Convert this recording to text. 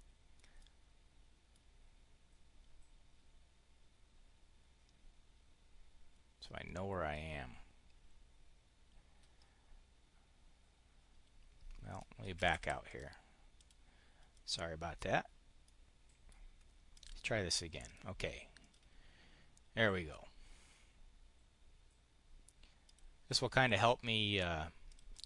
So I know where I am. Well, let me back out here. Sorry about that. Let's try this again. Okay. There we go. This will kind of help me